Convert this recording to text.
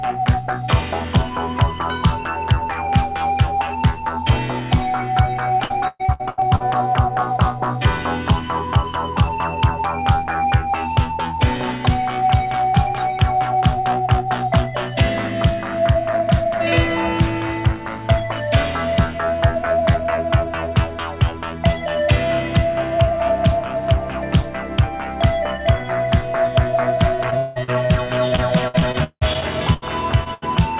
(no speech)